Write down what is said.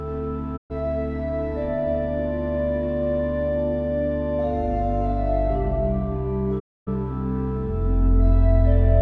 (no speech)